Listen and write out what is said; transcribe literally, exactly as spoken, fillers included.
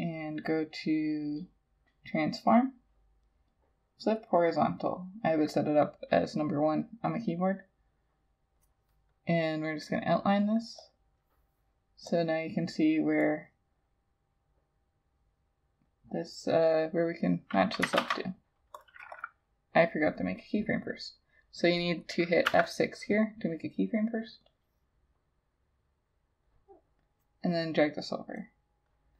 and go to transform, flip horizontal. I have it set it up as number one on my keyboard. And we're just going to outline this. So now you can see where this, uh, where we can match this up to. I forgot to make a keyframe first. So you need to hit F six here to make a keyframe first. And then drag this over.